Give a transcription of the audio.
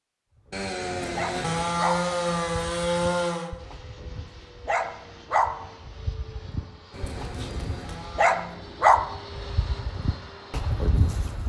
(no speech)